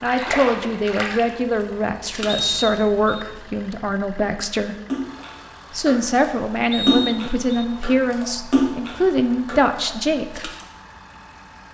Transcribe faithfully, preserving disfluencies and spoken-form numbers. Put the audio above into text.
I told you they were regular wrecks for that sort of work, fumed Arnold Baxter. Soon several men and women put in an appearance, including Dutch Jake.